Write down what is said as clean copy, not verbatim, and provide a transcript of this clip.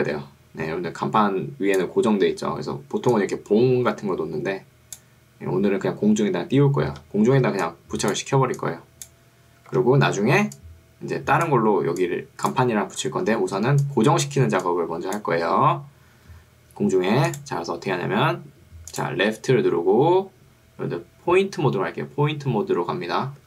돼요. 네, 여러분들 간판 위에는 고정되어 있죠. 그래서 보통은 이렇게 봉 같은 거 놓는데 오늘은 그냥 공중에다 띄울 거예요. 공중에다 그냥 부착을 시켜버릴 거예요. 그리고 나중에 이제 다른 걸로 여기를 간판이랑 붙일 건데 우선은 고정시키는 작업을 먼저 할 거예요. 공중에. 자, 그래서 어떻게 하냐면 자, 레프트를 누르고 여러분들 포인트 모드로 할게요. 포인트 모드로 갑니다.